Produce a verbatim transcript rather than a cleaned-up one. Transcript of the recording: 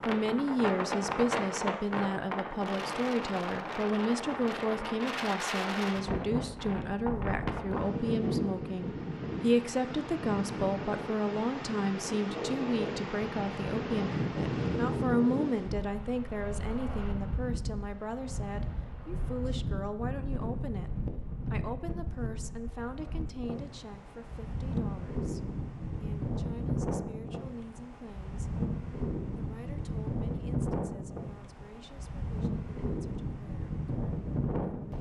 For many years his business had been that of a public storyteller, but when Mister Goforth came across him, he was reduced to an utter wreck through opium smoking. He accepted the gospel, but for a long time seemed too weak to break off the opium habit. Not for a moment did I think there was anything in the purse till my brother said, "You foolish girl, why don't you open it?" I opened the purse and found it contained a check for fifty dollars. In China's Spiritual Needs and Plans, the writer told many instances of God's gracious provision in answer to prayer.